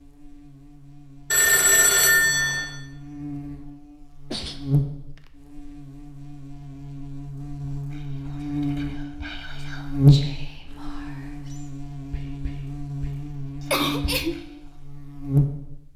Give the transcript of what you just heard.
(no speech)